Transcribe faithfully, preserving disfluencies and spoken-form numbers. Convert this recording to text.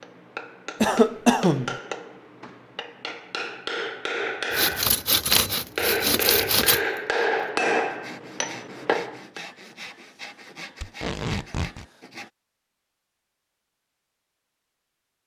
(no speech)